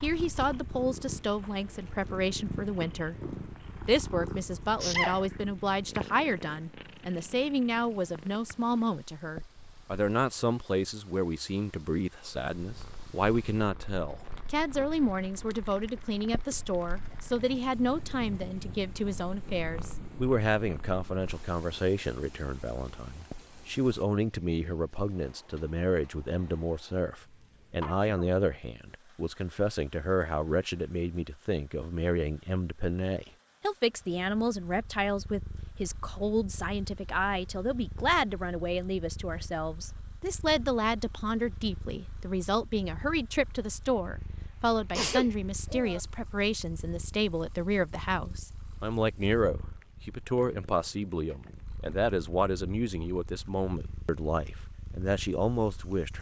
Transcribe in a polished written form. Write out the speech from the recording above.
Here he sawed the poles to stove lengths in preparation for the winter. This work Mrs. Butler had always been obliged to hire done, and the saving now was of no small moment to her. Are there not some places where we seem to breathe sadness? Why we cannot tell. Cad's early mornings were devoted to cleaning up the store, so that he had no time then to give to his own affairs. We were having a confidential conversation, returned Valentine. She was owning to me her repugnance to the marriage with M. de Morcerf, and I, on the other hand, was confessing to her how wretched it made me to think of marrying M. de Penay. He'll fix the animals and reptiles with his cold scientific eye till they'll be glad to run away and leave us to ourselves. This led the lad to ponder deeply, the result being a hurried trip to the store, followed by sundry mysterious preparations in the stable at the rear of the house. I'm like Nero, Hipitor impossibilium, and that is what is amusing you at this moment of life, and that she almost wished